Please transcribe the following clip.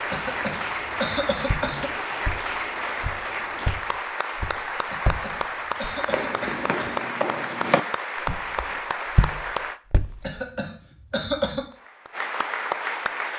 (no speech)